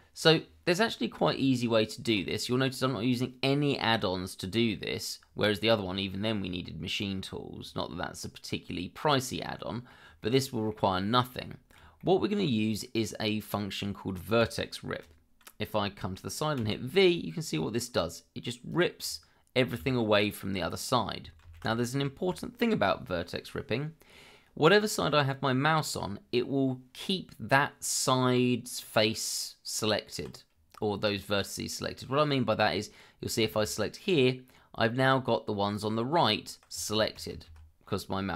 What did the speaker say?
So there's actually quite an easy way to do this. You'll notice I'm not using any add-ons to do this, whereas the other one, even then we needed machine tools. Not that that's a particularly pricey add-on, but this will require nothing. What we're going to use is a function called vertex rip. If I come to the side and hit V, you can see what this does. It just rips everything away from the other side. Now there's an important thing about vertex ripping. Whatever side I have my mouse on, it will keep that side's face selected, or those vertices selected. What I mean by that is, you'll see if I select here, I've now got the ones on the right selected, because my mouse